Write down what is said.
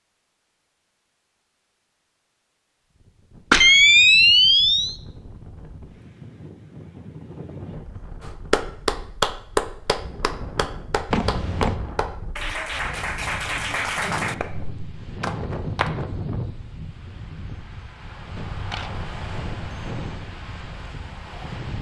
(no speech)